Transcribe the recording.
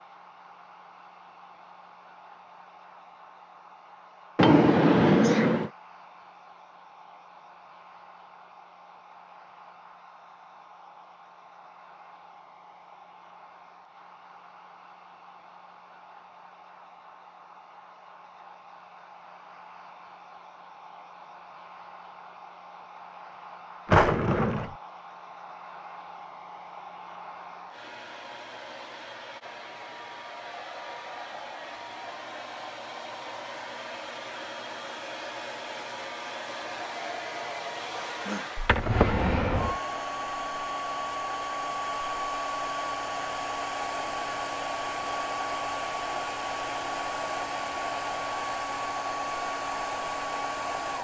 (no speech)